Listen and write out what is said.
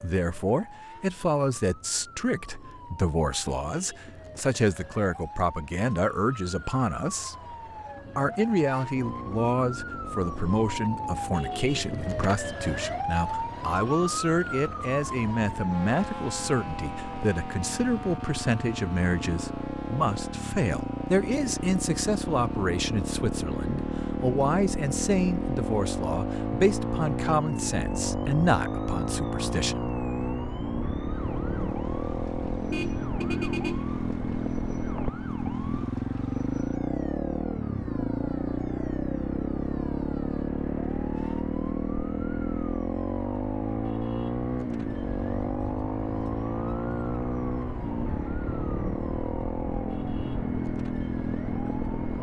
Therefore, it follows that strict divorce laws, such as the clerical propaganda urges upon us, are in reality laws for the promotion of fornication and prostitution. Now, I will assert it as a mathematical certainty that a considerable percentage of marriages must fail. There is in successful operation in Switzerland a wise and sane divorce law based upon common sense and not upon superstition.